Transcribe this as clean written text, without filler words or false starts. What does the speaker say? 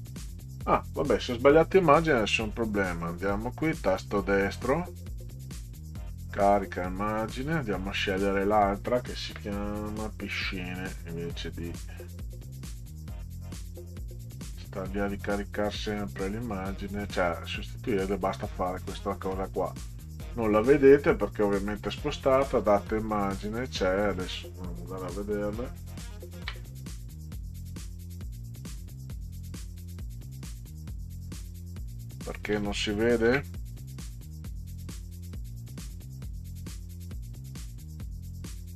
Ah, vabbè, se ho sbagliato immagine adesso è un problema. Andiamo qui, tasto destro, carica immagine, andiamo a scegliere l'altra che si chiama piscine invece di sta lì a ricaricare sempre l'immagine, cioè sostituire, basta fare questa cosa qua. Non la vedete perché ovviamente è spostata, data immagine c'è, adesso andare a vederla. Perché non si vede?